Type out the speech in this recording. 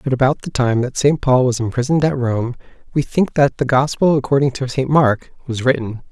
But about the time that St. Paul was imprisoned at Rome, we think that the Gospel according to St. Mark was written.